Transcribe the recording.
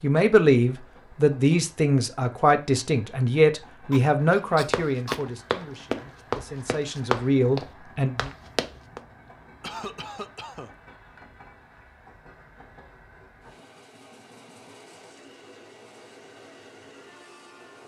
You may believe that these things are quite distinct, and yet we have no criterion for distinguishing the sensations of real and